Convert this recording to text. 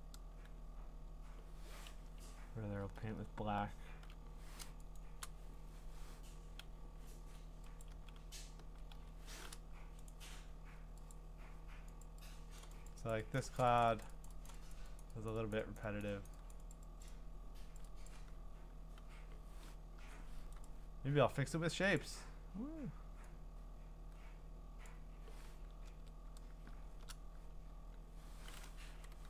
Rather, I'll paint with black. So like this cloud was a little bit repetitive. Maybe I'll fix it with shapes. Woo.